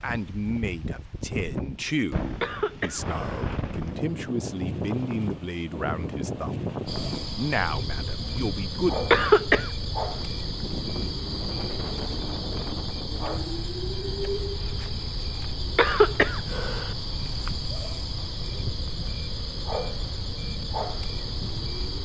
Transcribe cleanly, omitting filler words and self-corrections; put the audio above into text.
And made of tin, too, he snarled, contemptuously bending the blade round his thumb. Now, madam, you'll be good.